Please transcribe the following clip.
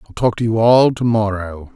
I'll talk to you all tomorrow.